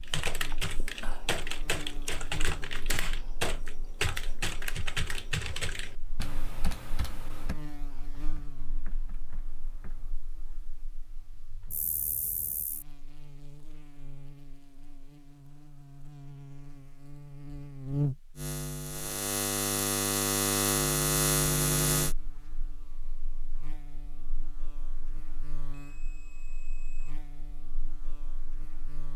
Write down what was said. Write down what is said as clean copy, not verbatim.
(no speech)